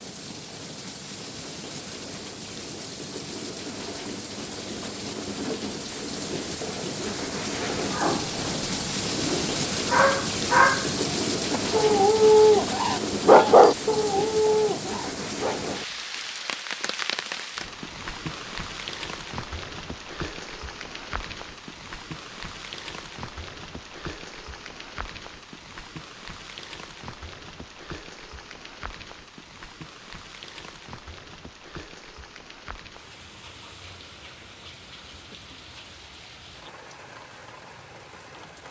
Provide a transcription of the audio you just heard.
(no speech)